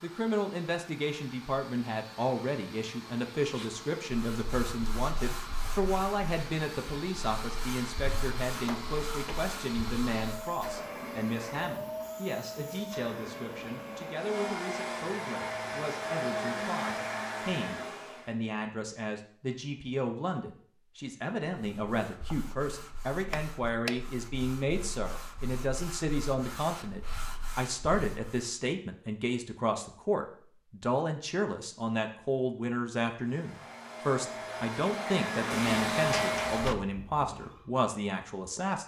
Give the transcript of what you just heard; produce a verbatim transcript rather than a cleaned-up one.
The Criminal Investigation Department had already issued an official description of the persons wanted, for while I had been at the police office, the inspector had been closely questioning the man Cross and Miss Hammond. Yes, a detailed description, together with a recent photograph, was Edward's reply. Payne, and the address as the G P O, London. She's evidently a rather cute person. Every enquiry is being made, sir, in a dozen cities on the continent. I started at this statement and gazed across the court, dull and cheerless on that cold winter's afternoon. First, I don't think that the man Mackenzie, although an impostor, was the actual assassin.